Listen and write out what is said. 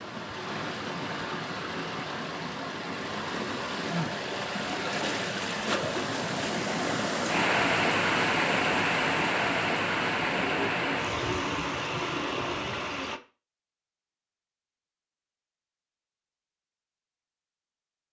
(no speech)